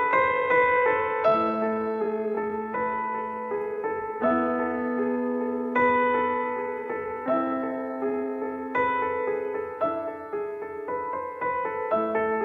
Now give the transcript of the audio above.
(no speech)